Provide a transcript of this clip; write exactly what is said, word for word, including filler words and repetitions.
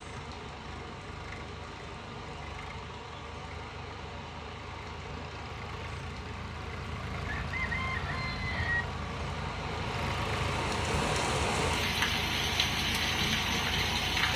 (no speech)